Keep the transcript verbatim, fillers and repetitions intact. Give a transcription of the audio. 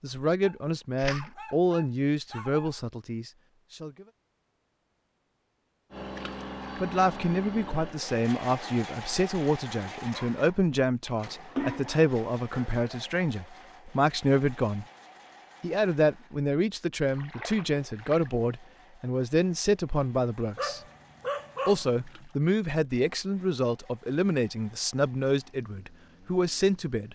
This rugged, honest man, all unused to verbal subtleties, shall give it. But life can never be quite the same after you've upset a water jug into an open jam tart at the table of a comparative stranger. Mike's nerve had gone. He added that when they reached the tram, the two gents had got aboard and was then set upon by the blokes. Also, the move had the excellent result of eliminating the snub-nosed Edward, who was sent to bed,